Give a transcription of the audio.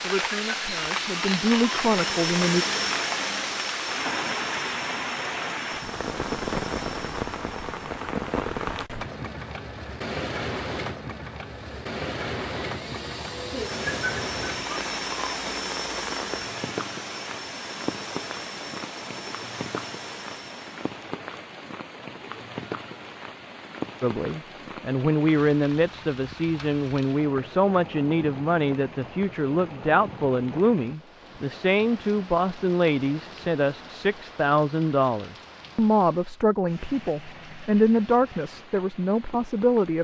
The return of Paris had been duly chronicled in the New and when we were in the midst of a season when we were so much in need of money that the future looked doubtful and gloomy, the same two Boston ladies sent us $6,000. A mob of struggling people, and in the darkness there was no possibility of